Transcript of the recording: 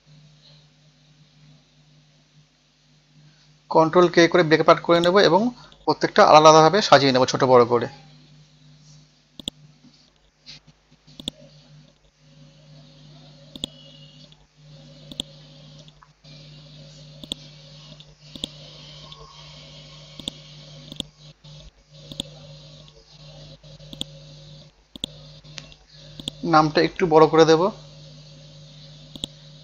Control K করে break part করে নেব এবং প্রত্যেকটা আলাদাভাবে সাজিয়ে নেব ছোট বড় করে। নামটা একটু বড় করে দেব।